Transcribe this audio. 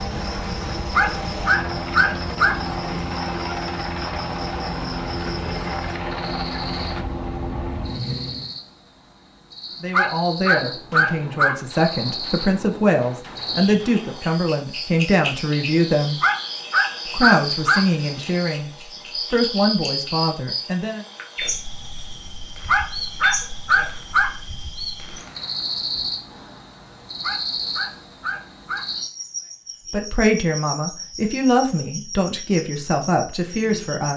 They were all there, when King George II, the Prince of Wales, and the Duke of Cumberland came down to review them. Crowds were singing and cheering. First one boy's father, and then "But pray, dear mamma, if you love me, don't give yourself up to fears for us.